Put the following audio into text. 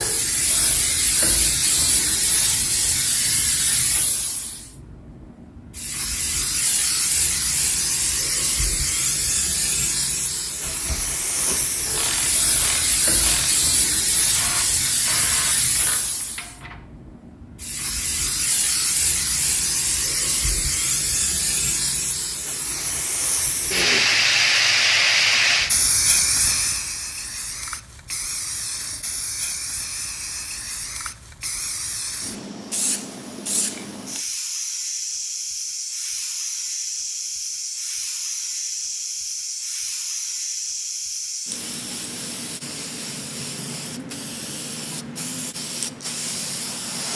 (no speech)